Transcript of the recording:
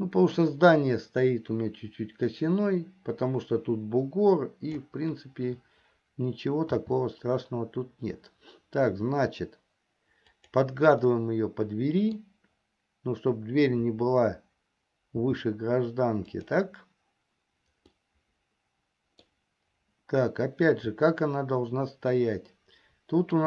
Ну, потому что здание стоит у меня чуть-чуть косяной, потому что тут бугор и в принципе ничего такого страшного тут нет. Так, значит, подгадываем ее по двери, ну, чтобы дверь не была выше гражданки, так? Так, опять же, как она должна стоять? Тут у нас